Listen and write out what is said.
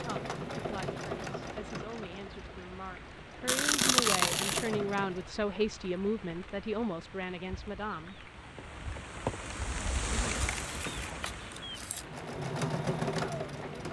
Come, replied the prince, as his only answer to the remark, hurrying him away and turning round with so hasty a movement that he almost ran against Madame.